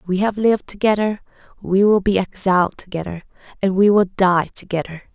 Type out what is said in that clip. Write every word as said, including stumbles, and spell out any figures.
We have lived together, we will be exiled together, and we will die together.